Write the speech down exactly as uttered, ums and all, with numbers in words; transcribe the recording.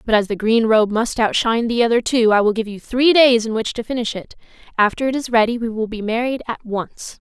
But as the green robe must outshine the other two, I will give you three days in which to finish it. After it is ready, we will be married at once."